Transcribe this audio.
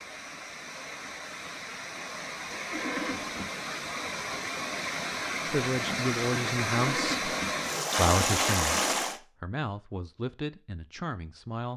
Privileged to give orders in the house. Bowed to Sharon. Her mouth was lifted in a charming smile.